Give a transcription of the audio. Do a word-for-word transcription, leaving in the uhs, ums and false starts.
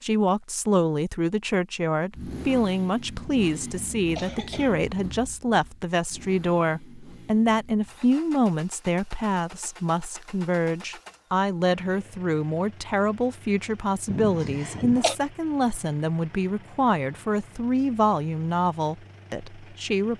She walked slowly through the churchyard, feeling much pleased to see that the curate had just left the vestry door, and that in a few moments their paths must converge. I led her through more terrible future possibilities in the second lesson than would be required for a three-volume novel. She replied.